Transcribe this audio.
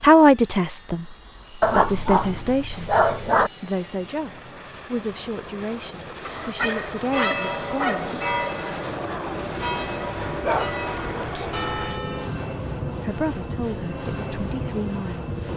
How I detest them! But this detestation, though so just, was of short duration, for she looked again and exclaimed. Her brother told her it was 23 miles.